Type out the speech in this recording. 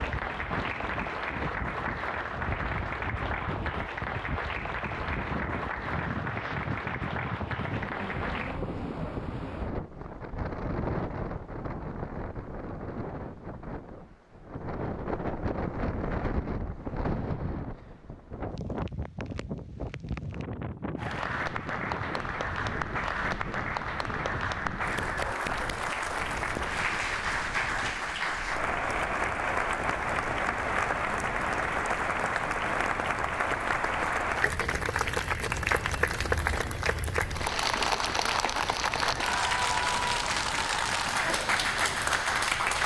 (no speech)